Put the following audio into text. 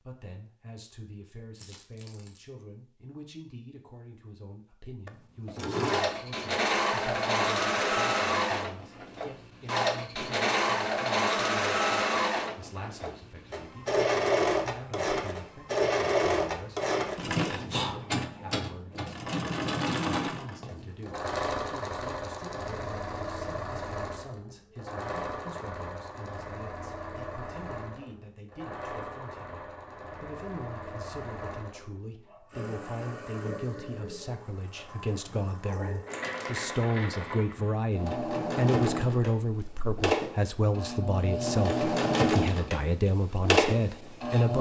But then, as to the affairs of his family and children, in which indeed, according to his own opinion, he was extremely fortunate, yet in that this last news affected me deeply. I found I was quite affected after learning this. I asked him to do. His 5 sons, his wife, his regulars, and his maids, that pretended indeed that they did it to affront him. But if anyone consider the thing truly, they will find they were guilty of sacrilege against God therein, with stones of great variety, and it was covered over with purple, as well as the body itself. He had a diadem upon his head, and above